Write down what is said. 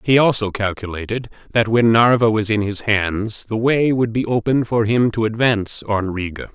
He also calculated that when Narva was in his hands, the way would be open for him to advance on Riga.